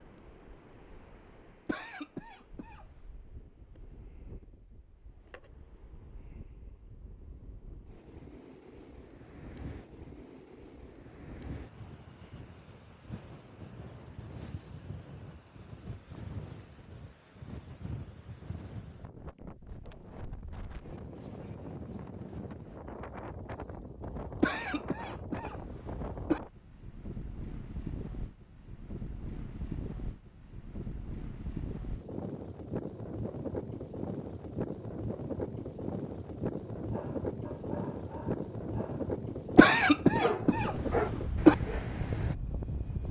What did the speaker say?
(no speech)